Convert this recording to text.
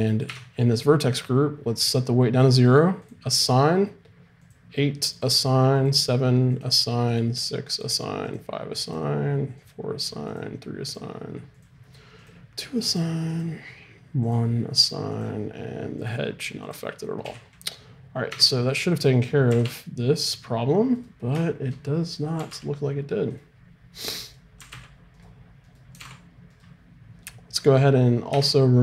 And in this vertex group, let's set the weight down to 0, assign 8, assign 7, assign 6, assign 5, assign 4, assign 3, assign 2, assign 1, assign, and the head should not affect it at all. All right, so that should have taken care of this problem, but it does not look like it did. Let's go ahead and also